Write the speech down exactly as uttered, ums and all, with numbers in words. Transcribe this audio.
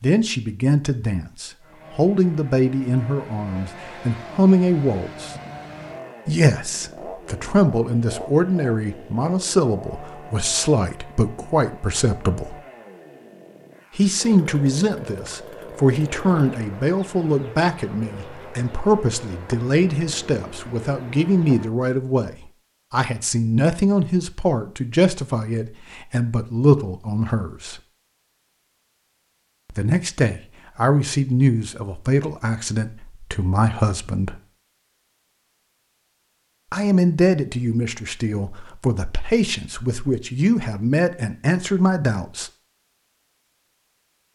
Then she began to dance, holding the baby in her arms and humming a waltz. Yes, the tremble in this ordinary monosyllable was slight but quite perceptible. He seemed to resent this, for he turned a baleful look back at me and purposely delayed his steps without giving me the right of way. I had seen nothing on his part to justify it, and but little on hers. The next day, I received news of a fatal accident to my husband. I am indebted to you, Mister Steele, for the patience with which you have met and answered my doubts.